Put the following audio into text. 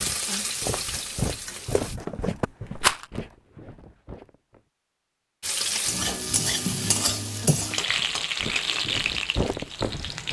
(no speech)